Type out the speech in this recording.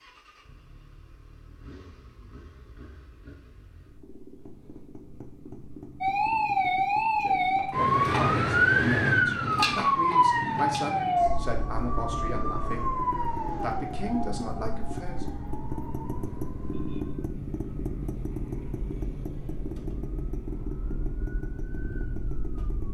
That means my son, said Anne of Austria, laughing, that the king does not like affairs.